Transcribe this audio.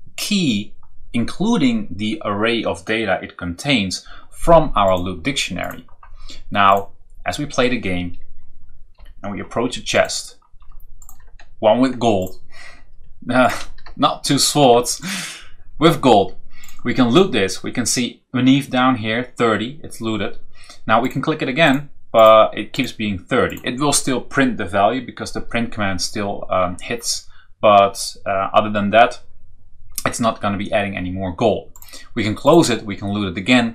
key, including the array of data it contains, from our loop dictionary. Now, as we play the game and we approach a chest, one with gold, not 2 swords, with gold, we can loot this. We can see beneath down here 30, it's looted. Now we can click it again, but it keeps being 30. It will still print the value because the print command still hits, but other than that, it's not going to be adding any more gold. We can close it, we can loot it again,